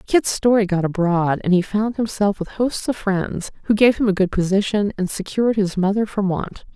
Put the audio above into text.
Kit's story got abroad, and he found himself with hosts of friends who gave him a good position and secured his mother from want.